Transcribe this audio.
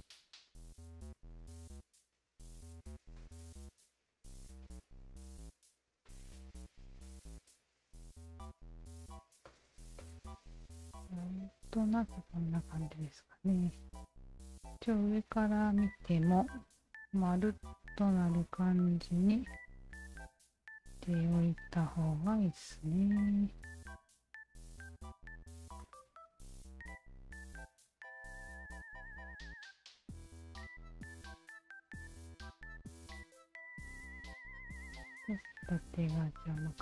なんとなくこんな感じですかね。一応上から見てもまるっとなる感じにしておいた方がいいですね。縦が邪魔か